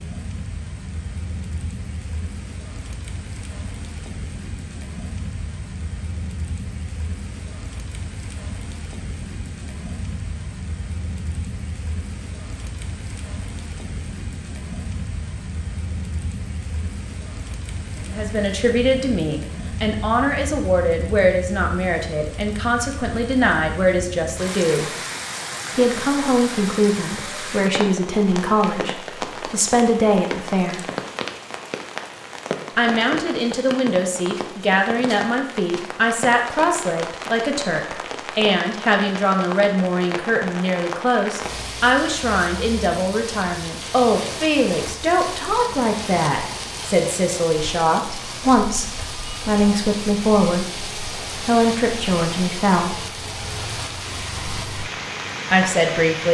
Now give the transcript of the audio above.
Has been attributed to me, and honor is awarded where it is not merited, and consequently denied where it is justly due. He had come home from Cleveland, where she was attending college, to spend a day at the fair. I mounted into the window seat, gathering up my feet. I sat cross-legged like a Turk, and, having drawn the red moreen curtain nearly close, I was shrined in double retirement. "Oh, Felix, don't talk like that," said Cicely, shocked. Once, running swiftly forward, Helen tripped George and fell. I said briefly.